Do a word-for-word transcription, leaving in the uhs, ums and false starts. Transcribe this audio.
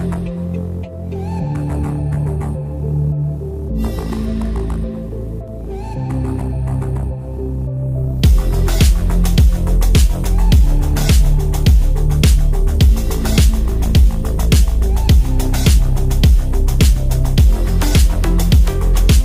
(no speech)